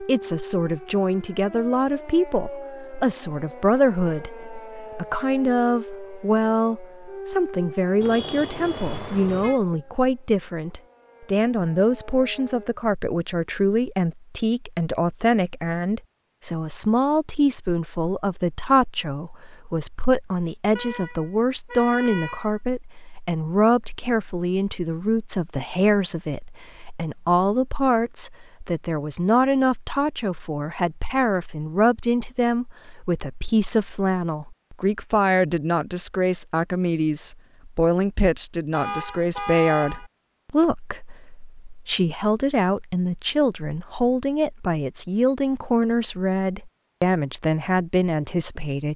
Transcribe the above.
It's a sort of joined together lot of people, a sort of brotherhood, a kind of, well, something very like your temple, you know, only quite different. Stand on those portions of the carpet which are truly antique and authentic, and so a small teaspoonful of the tacho was put on the edges of the worst darn in the carpet and rubbed carefully into the roots of the hairs of it, and all the parts that there was not enough tacho for had paraffin rubbed into them with a piece of flannel. Greek fire did not disgrace Archimedes. Boiling pitch did not disgrace Bayard. Look! She held it out, and the children, holding it by its yielding corners, read, "Damage then had been anticipated.